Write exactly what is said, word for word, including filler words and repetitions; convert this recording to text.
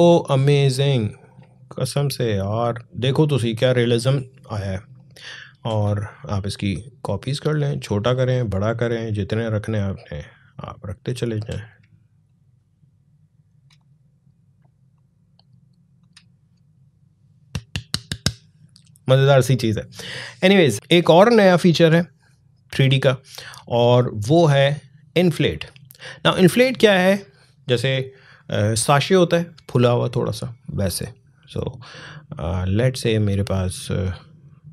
ओ amazing! कसम से यार, देखो तुसी क्या रियलिज़्म आया है। और आप इसकी कॉपीज़ कर लें, छोटा करें, बड़ा करें, जितने रखने आपने आप रखते चले जाएँ। मज़ेदार सी चीज़ है। एनीवेज़, एक और नया फीचर है थ्री डी का, और वो है इन्फ्लेट। ना इन्फ्लेट क्या है? जैसे साशे होता है फुला हुआ थोड़ा सा, वैसे। सो लेट्स से मेरे पास uh,